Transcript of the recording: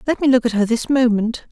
Let me look at her this moment.